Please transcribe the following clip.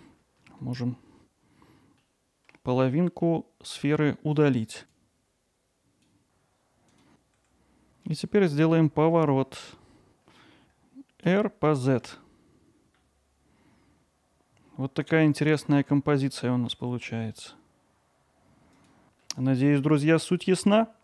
Можем половинку сферы удалить. И теперь сделаем поворот R по Z. Вот такая интересная композиция у нас получается. Надеюсь, друзья, суть ясна.